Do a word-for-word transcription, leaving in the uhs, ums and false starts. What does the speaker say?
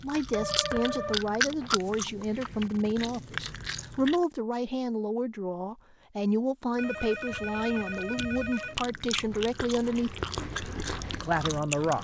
My desk stands at the right of the door as you enter from the main office. Remove the right-hand lower drawer, and you will find the papers lying on the little wooden partition directly underneath. Clatter on the rock.